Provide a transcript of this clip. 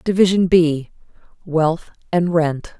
Division B, Wealth and Rent.